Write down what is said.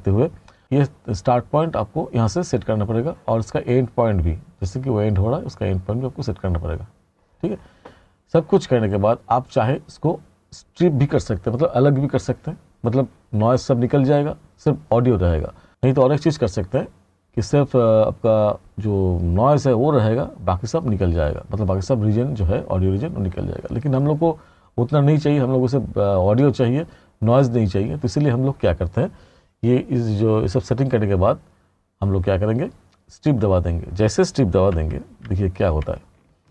देखते हुए ये स्टार्ट पॉइंट आपको यहाँ से सेट करना पड़ेगा और इसका एंड पॉइंट भी, जैसे कि वो एंड हो रहा है उसका एंड पॉइंट भी आपको सेट करना पड़ेगा। ठीक है, सब कुछ करने के बाद आप चाहे इसको स्ट्रिप भी कर सकते हैं, मतलब अलग भी कर सकते हैं, मतलब नॉइज़ सब निकल जाएगा, सिर्फ ऑडियो रहेगा। नहीं तो और एक चीज़ कर सकते हैं कि सिर्फ आपका जो नॉइज़ है वो रहेगा, बाकी सब निकल जाएगा, मतलब बाकी सब रीजन जो है ऑडियो रीजन वो निकल जाएगा। लेकिन हम लोग को उतना नहीं चाहिए, हम लोग को सिर्फ ऑडियो चाहिए, नॉइज़ नहीं चाहिए। तो इसीलिए हम लोग क्या करते हैं, ये सब सेटिंग करने के बाद हम लोग क्या करेंगे, स्ट्रिप दबा देंगे। जैसे स्ट्रिप दबा देंगे देखिए क्या होता है।